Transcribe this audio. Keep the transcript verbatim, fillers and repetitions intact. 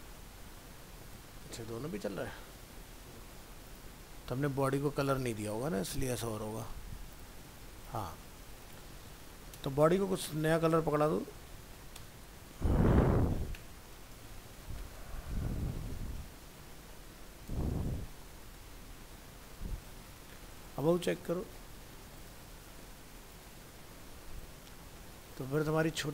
अच्छा दोनों भी चल रहा है। तुमने बॉडी को कलर नहीं दिया होगा ना, इसलिए ऐसा हो रहा होगा। हाँ तो बॉडी को कुछ नया कलर पकड़ा दो। अब वो चेक करो तो फिर तुम्हारी छोटी